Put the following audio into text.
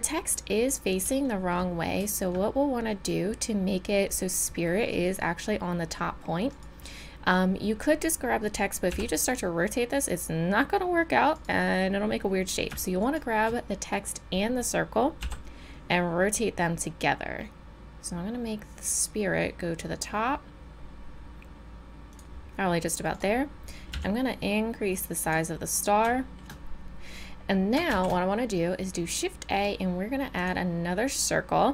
Text is facing the wrong way, so what we'll want to do to make it so spirit is actually on the top point, you could just grab the text, but if you just start to rotate this, it's not going to work out and it'll make a weird shape. So you want to grab the text and the circle and rotate them together. So I'm going to make the spirit go to the top, probably just about there. I'm going to increase the size of the star. And now what I want to do is do Shift A, and we're going to add another circle.